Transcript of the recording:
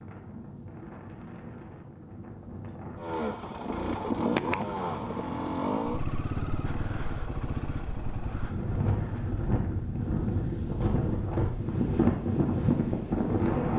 (no speech)